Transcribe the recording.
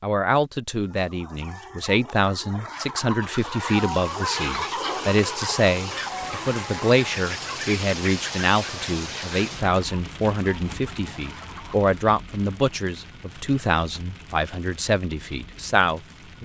Our altitude that evening was 8,650 feet above the sea. That is to say, at the foot of the glacier, we had reached an altitude of 8,450 feet, or a drop from the Butchers of 2,570 feet south.